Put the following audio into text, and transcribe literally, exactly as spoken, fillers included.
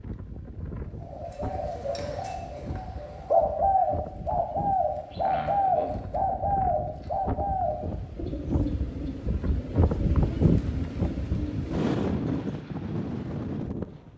Ah, oh.